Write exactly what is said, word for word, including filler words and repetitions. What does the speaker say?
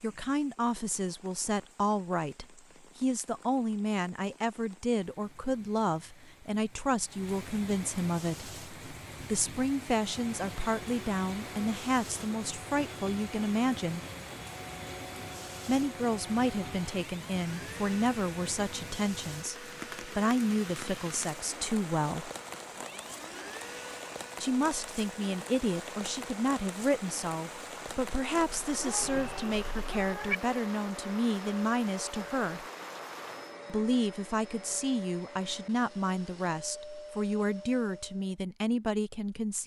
Your kind offices will set all right. He is the only man I ever did or could love, and I trust you will convince him of it. The spring fashions are partly down, and the hats the most frightful you can imagine. Many girls might have been taken in, for never were such attentions, but I knew the fickle sex too well. She must think me an idiot, or she could not have written so, but perhaps this has served to make her character better known to me than mine is to her. I believe if I could see you, I should not mind the rest, for you are dearer to me than anybody can conceive.